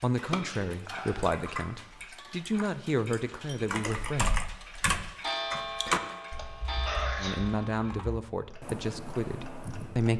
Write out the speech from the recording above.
"On the contrary," replied the Count, "did you not hear her declare that we were friends?" And Madame de Villefort had just quitted.